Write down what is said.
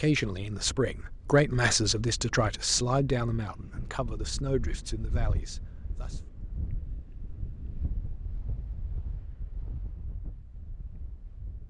Occasionally in the spring, great masses of this detritus slide down the mountain and cover the snowdrifts in the valleys, thus